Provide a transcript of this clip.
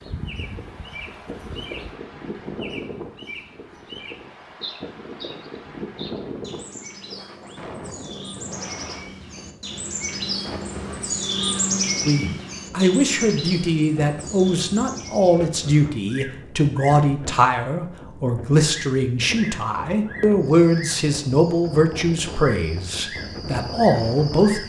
I wish her beauty that owes not all its duty to gaudy tire or glistering shoe tie, her words his noble virtues praise, that all both